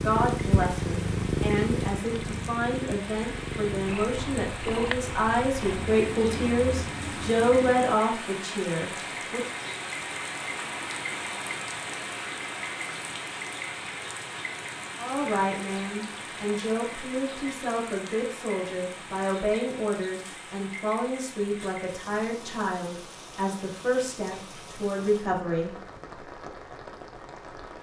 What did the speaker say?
God bless me. And as if to find a vent for the emotion that filled his eyes with grateful tears, Joe led off the cheer. All right, man. And Joe proved himself a good soldier by obeying orders and falling asleep like a tired child as the first step toward recovery.